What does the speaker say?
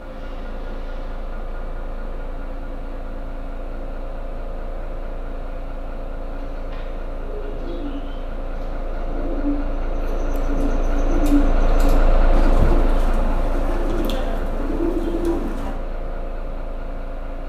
(no speech)